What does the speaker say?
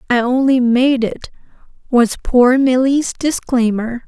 I only made it," was poor Millie's disclaimer.